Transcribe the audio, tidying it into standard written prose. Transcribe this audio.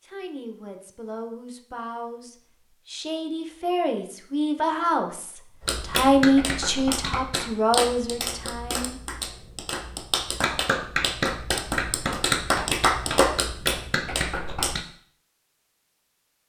Tiny woods below whose boughs shady fairies weave a house. Tiny treetops rose with time.